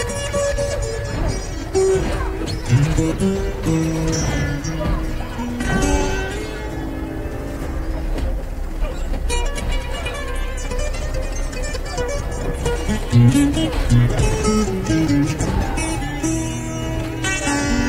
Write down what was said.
(no speech)